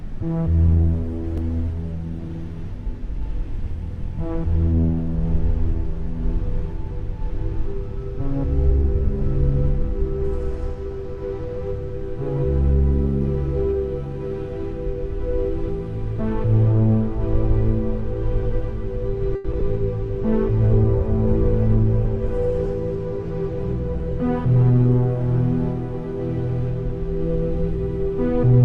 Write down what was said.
(no speech)